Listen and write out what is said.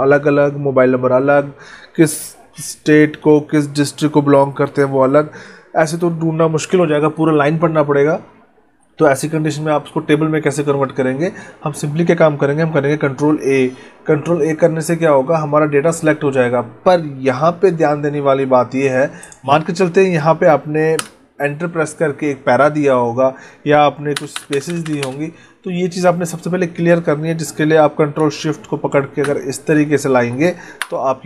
अलग अलग, mobile number अलग, किस स्टेट को किस डिस्ट्रिक्ट को बिलोंग करते हैं वो अलग, ऐसे तो ढूंढना मुश्किल हो जाएगा, पूरा लाइन पढ़ना पड़ेगा। तो ऐसी कंडीशन में आप उसको टेबल में कैसे कन्वर्ट करेंगे, हम सिंपली क्या काम करेंगे, हम करेंगे कंट्रोल ए करने से क्या होगा, हमारा डेटा सेलेक्ट हो जाएगा। पर यहाँ पे ध्यान देने वाली बात ये है, मान के चलते हैं यहाँ पे आपने एंटर प्रेस करके एक पैरा दिया होगा या आपने कुछ स्पेसेस दी होंगी, तो ये चीज़ आपने सबसे पहले क्लियर करनी है, जिसके लिए आप कंट्रोल शिफ्ट को पकड़ के अगर इस तरीके से लाएंगे तो आप